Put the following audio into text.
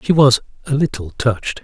He was a little touched.